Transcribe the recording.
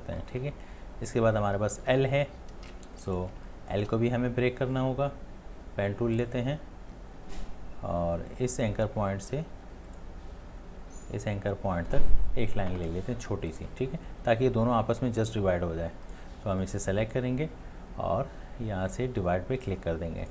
हैं, ठीक है। इसके बाद हमारे पास L है, सो L को भी हमें ब्रेक करना होगा। पेन टूल लेते हैं और इस एंकर पॉइंट से इस एंकर पॉइंट तक एक लाइन ले लेते हैं छोटी सी, ठीक है, ताकि ये दोनों आपस में जस्ट डिवाइड हो जाए। तो हम इसे सेलेक्ट करेंगे और यहाँ से डिवाइड पे क्लिक कर देंगे।